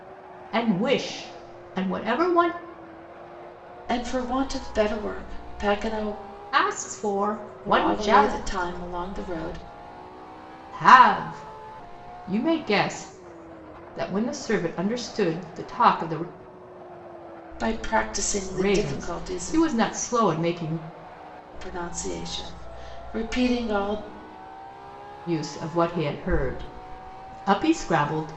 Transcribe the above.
and wish, and whatever one, and for want of better work, Paganel asks for, one jot at a time along the road. Have. You may guess that when the servant understood the talk of the by practicing the ravens, difficulties, he was not slow in making pronunciation, repeating all use of what he had heard. Up he scrambled